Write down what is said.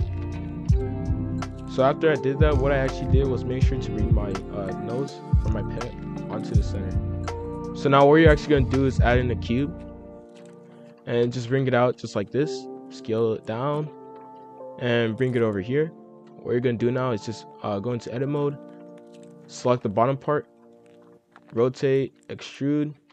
So after I did that, what I actually did was make sure to bring my nodes from my pet onto the center. So now what you're actually going to do is add in a cube and just bring it out just like this, scale it down and bring it over here. What you're going to do now is just go into edit mode, select the bottom part, rotate, extrude,